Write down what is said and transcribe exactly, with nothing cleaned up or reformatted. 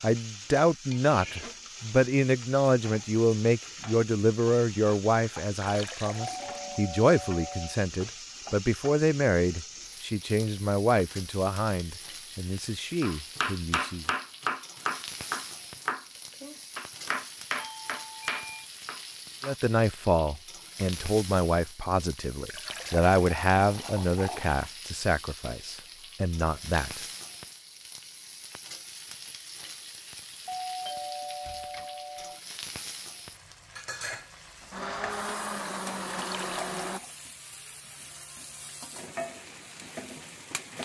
I doubt not, but in acknowledgment you will make your deliverer your wife as I have promised. He joyfully consented, but before they married, she changed my wife into a hind, and this is she whom you see. Let the knife fall, and told my wife positively that I would have another calf to sacrifice, and not that.